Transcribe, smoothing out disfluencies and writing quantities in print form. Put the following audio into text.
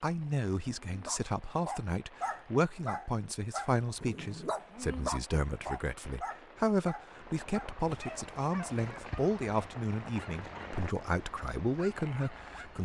"I know he's going to sit up half the night working up points for his final speeches," said Mrs. Dermot regretfully. "However, we've kept politics at arm's length all the afternoon and evening, and your outcry will waken her.